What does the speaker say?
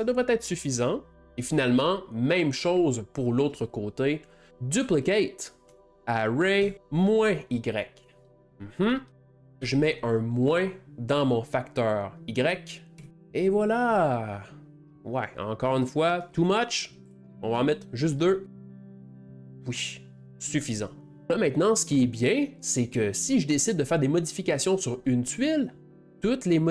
Ça devrait être suffisant. Et finalement, même chose pour l'autre côté. Duplicate. Array moins Y. Je mets un moins dans mon facteur Y. Et voilà. Ouais, encore une fois, too much. On va en mettre juste 2. Oui, suffisant. Là maintenant, ce qui est bien, c'est que si je décide de faire des modifications sur une tuile, toutes les